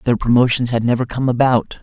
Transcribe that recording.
Their promotions had never come about.